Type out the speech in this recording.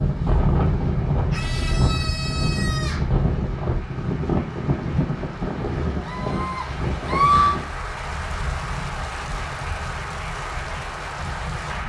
(no speech)